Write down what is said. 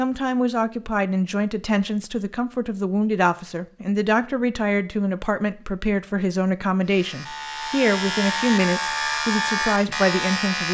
Some time was occupied in joint attentions to the comfort of the wounded officer, and the doctor retired to an apartment prepared for his own accommodation. Here, within a few minutes, he was surprised by the entrance of